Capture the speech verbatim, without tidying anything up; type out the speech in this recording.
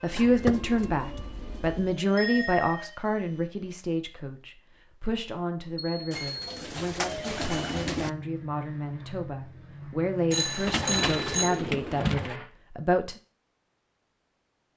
A few of them turned back, but the majority, by ox cart and rickety stage coach, pushed on to the Red River and went up to a point near the boundary of modern Manitoba, where lay the first steamboat to navigate that river, about